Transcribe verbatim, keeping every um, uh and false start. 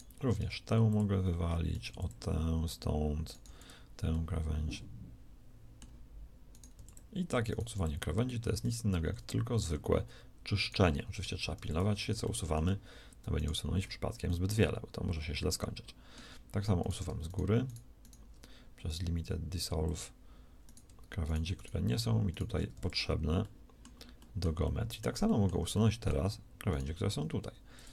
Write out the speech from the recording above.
Również tę mogę wywalić, o tę stąd, tę krawędź. I takie usuwanie krawędzi to jest nic innego jak tylko zwykłe czyszczenie. Oczywiście trzeba pilnować się, co usuwamy, aby nie usunąć przypadkiem zbyt wiele, bo to może się źle skończyć. Tak samo usuwam z góry przez Limited Dissolve krawędzi, które nie są mi tutaj potrzebne do geometrii. Tak samo mogę usunąć teraz krawędzie, które są tutaj.